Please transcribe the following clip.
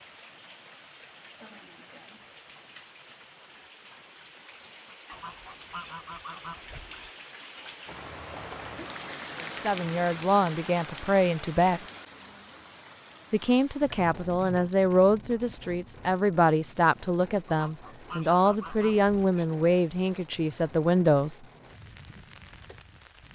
Oh my god. They 7 yards long began to pray in Tibet. They came to the capital, and as they rode through the streets everybody stopped to look at them, and all the pretty young women waved handkerchiefs at the windows.